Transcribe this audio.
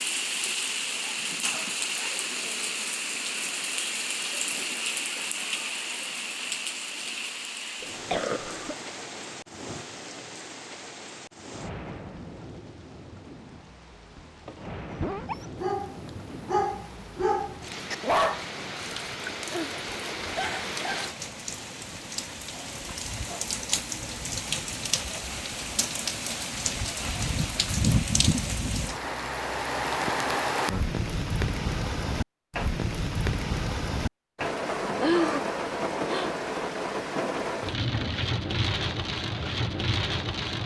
(no speech)